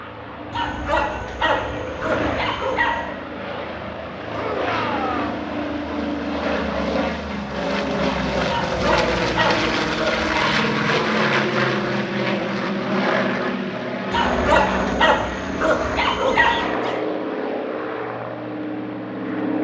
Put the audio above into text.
(no speech)